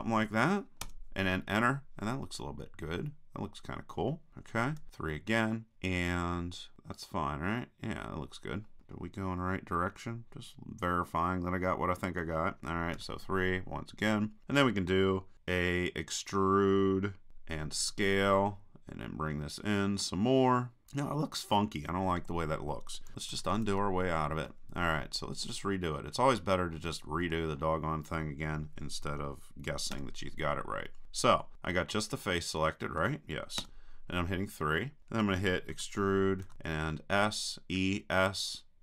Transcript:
something like that, and then enter, and that looks a little bit good. That looks kind of cool. Okay, 3 again, and that's fine, right? Yeah, that looks good. Did we go in the right direction? Just verifying that I got what I think I got. All right, so 3 once again, and then we can do a extrude and scale, and then bring this in some more. No, it looks funky. I don't like the way that looks. Let's just undo our way out of it. All right, so let's just redo it. It's always better to just redo the doggone thing again instead of guessing that you've got it right. So I got just the face selected, right? Yes. And I'm hitting 3. And I'm going to hit extrude and S, E, S.